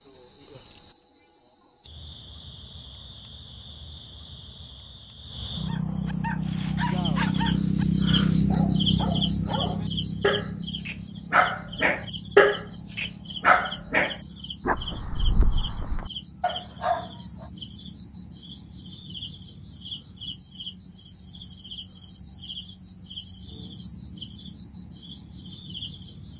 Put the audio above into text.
(no speech)